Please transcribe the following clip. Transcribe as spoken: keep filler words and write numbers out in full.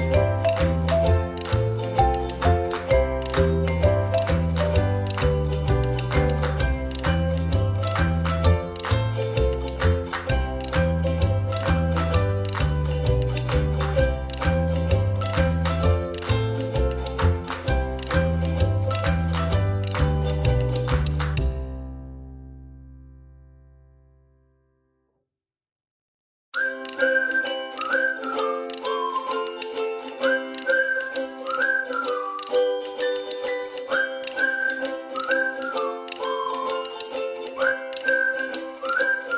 (no speech)